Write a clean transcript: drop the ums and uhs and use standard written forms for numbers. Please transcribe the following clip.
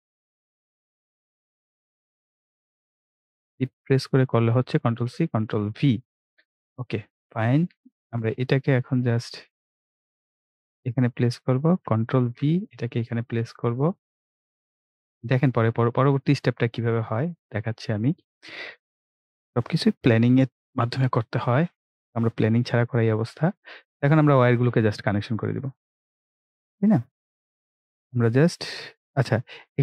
Shift press করে করলে হচ্ছে কন্ট্রোল সি, কন্ট্রোল ভি। ওকে, ফাইন। আমরা এটাকে এখন জাস্ট এখানে প্লেস করব। কন্ট্রোল ভি, এটাকে এখানে প্লেস করব। দেখেন পরবর্তী স্টেপটা কিভাবে হয় দেখাচ্ছি আমি। সবকিছুই প্ল্যানিং এর মাধ্যমে করতে হয়। আমরা প্ল্যানিং ছাড়া করা এই অবস্থা। এখন আমরা ওয়্যারগুলোকে জাস্ট কানেকশন করে দিব। তাই না? আমরা জাস্ট আচ্ছা